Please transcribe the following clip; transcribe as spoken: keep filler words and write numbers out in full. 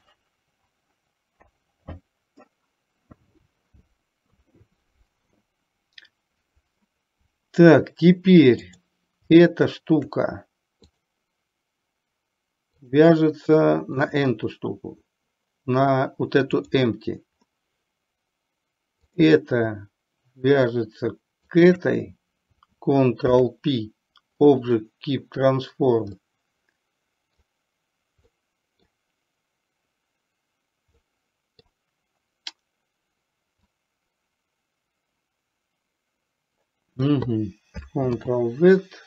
Так, теперь эта штука вяжется на эту штуку, на вот эту empty. Это вяжется к этой, контрол пи, Object Keep Transform. Угу. контрол зет.